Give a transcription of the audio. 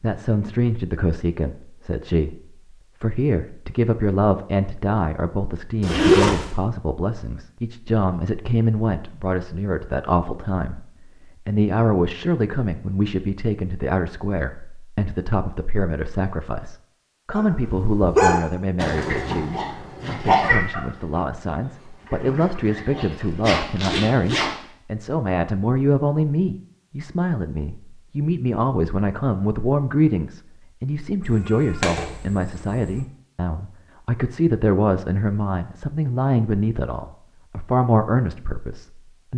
"That sounds strange to the Corsican," said she. "For here, to give up your love and to die are both esteemed the greatest possible blessings. Each jom as it came and went brought us nearer to that awful time, and the hour was surely coming when we should be taken to the outer square, and to the top of the pyramid of sacrifice. Common people who love one another may marry if they choose, and take the punishment which the law assigns, but illustrious victims who love cannot marry. And so, my Atamor, you have only me. You smile at me. You meet me always when I come with warm greetings, and you seem to enjoy yourself in my society." Now, I could see that there was in her mind something lying beneath it all, a far more earnest purpose,